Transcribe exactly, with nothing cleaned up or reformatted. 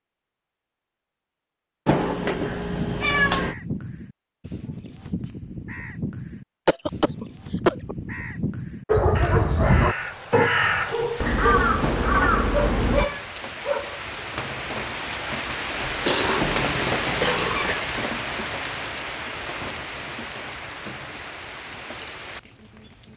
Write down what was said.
(no speech)